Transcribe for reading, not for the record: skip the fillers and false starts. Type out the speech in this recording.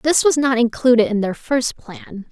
This was not included in their first plan.